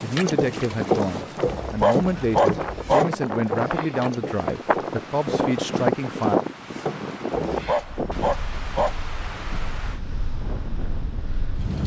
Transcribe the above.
The new detective had gone, and a moment later, Jameson went rapidly down the drive, the cob's feet striking fire.